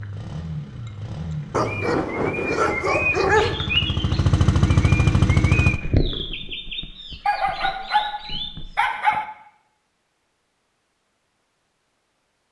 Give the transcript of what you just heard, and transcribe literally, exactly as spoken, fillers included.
(no speech)